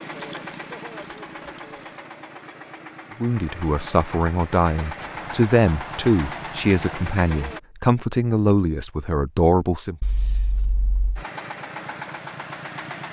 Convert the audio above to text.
Wounded who are suffering or dying. To them, too, she is a companion, comforting the lowliest with her adorable simplicity.